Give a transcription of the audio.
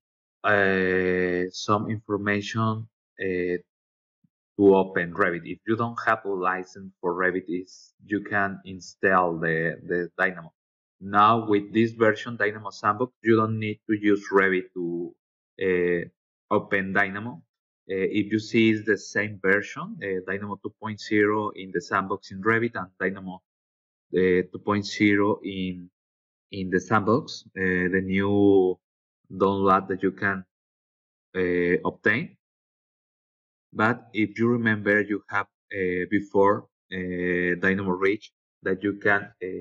some information to open Revit. If you don't have a license for Revit, you can install the Dynamo. Now with this version, Dynamo Sandbox, you don't need to use Revit to open Dynamo. If you see, it's the same version, Dynamo 2.0 in the Sandbox in Revit and Dynamo 2.0 in the Sandbox, the new download that you can obtain. But if you remember, you have before Dynamo Reach that you can